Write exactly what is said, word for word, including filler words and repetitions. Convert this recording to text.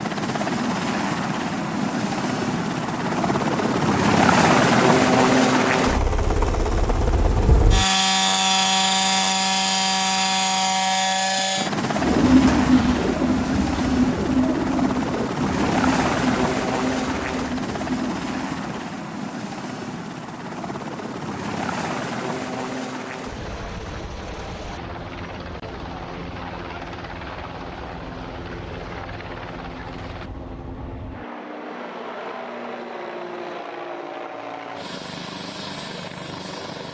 (no speech)